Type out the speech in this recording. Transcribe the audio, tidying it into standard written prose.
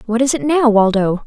What is it now, Waldo?